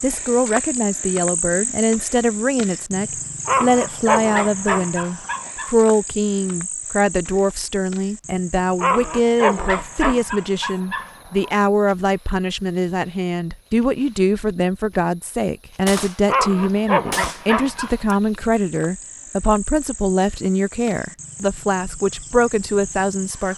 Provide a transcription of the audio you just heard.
This girl recognized the yellow bird, and instead of wringing its neck, let it fly out of the window. "Cruel king," cried the dwarf sternly, "and thou wicked and perfidious magician, the hour of thy punishment is at hand. Do what you do for them for God's sake, and as a debt to humanity. Interest to the common creditor, upon principal left in your care." The flask, which broke into 1,000 sparks